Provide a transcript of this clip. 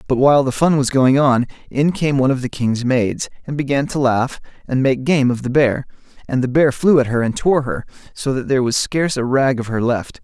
But while the fun was going on, in came one of the king's maids, and began to laugh and make game of the bear. And the bear flew at her and tore her, so that there was scarce a rag of her left.